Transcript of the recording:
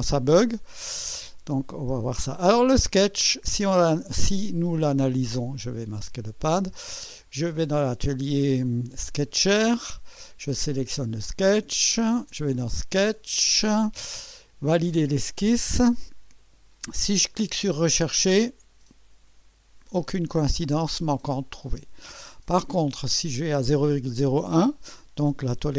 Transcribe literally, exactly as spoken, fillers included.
ça bug. Donc on va voir ça. Alors le sketch, si, on, si nous l'analysons, je vais masquer le pad, je vais dans l'atelier Sketcher, je sélectionne le sketch, je vais dans Sketch, valider l'esquisse. Si je clique sur rechercher, aucune coïncidence manquante trouvée. Par contre, si je vais à zéro virgule zéro un, donc la tolérance